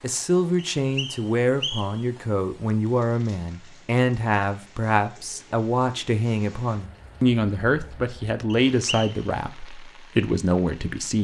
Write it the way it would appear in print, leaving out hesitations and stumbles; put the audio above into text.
A silver chain to wear upon your coat when you are a man, and have, perhaps, a watch to hang upon. Hanging on the hearth, but he had laid aside the wrap. It was nowhere to be seen.